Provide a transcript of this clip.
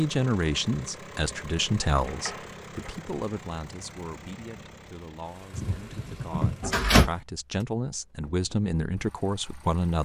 generations, as tradition tells, the people of Atlantis were obedient to the laws and to the gods, practiced gentleness and wisdom in their intercourse with one another.